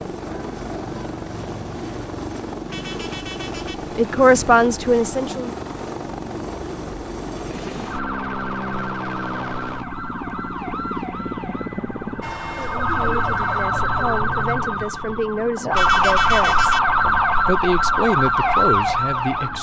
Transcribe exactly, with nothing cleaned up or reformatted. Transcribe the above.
It corresponds to an essential... at home prevented this from being noticeable to their parents. But they explain that the crows have the